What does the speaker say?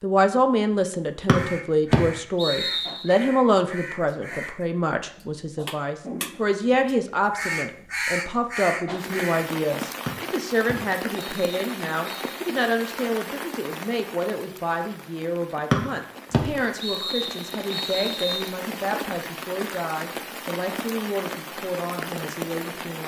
The wise old man listened attentively to her story. Let him alone for the present, but pray much, was his advice, for as yet he is obstinate and puffed up with these new ideas. If the servant had to be paid anyhow, he did not understand what difference it would make whether it was by the year or by the month. His parents, who were Christians, having begged that he might be baptized before he died, the life-giving water could be poured on him as he lay between